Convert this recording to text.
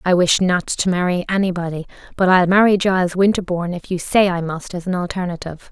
I wish not to marry anybody, but I'll marry Giles Winterbourne if you say I must as an alternative.